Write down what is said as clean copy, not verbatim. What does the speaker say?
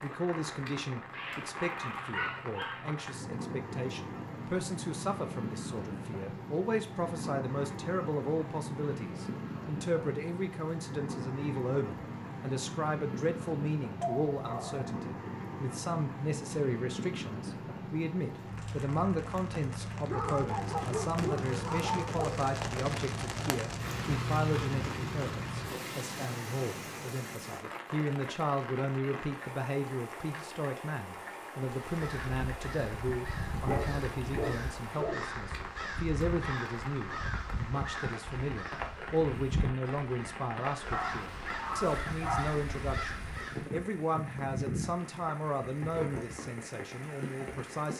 We call this condition expectant fear or anxious expectation. Persons who suffer from this sort of fear always prophesy the most terrible of all possibilities, interpret every coincidence as an evil omen, and ascribe a dreadful meaning to all uncertainty. With some necessary restrictions, we admit that among the contents of the programs are some that are especially qualified to be objects of fear through phylogenetic inheritance, as Stanley Hall has emphasized. Herein the child would only repeat the behavior of prehistoric man and of the primitive man of today who, on account of his ignorance and helplessness, fears everything that is new and much that is familiar, all of which can no longer inspire us with fear. Itself needs no introduction. Everyone has at some time or other known this sensation, or more precisely